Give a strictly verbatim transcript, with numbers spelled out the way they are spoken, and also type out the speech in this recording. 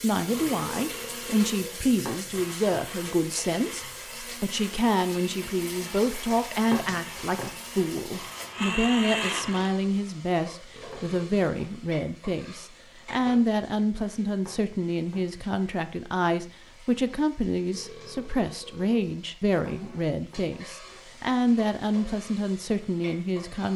Neither do I, when she pleases to exert her good sense. But she can, when she pleases, both talk and act like a fool. The baronet was smiling his best, with a very red face, and that unpleasant uncertainty in his contracted eyes which accompanies suppressed rage. Very red face, and that unpleasant uncertainty in his con-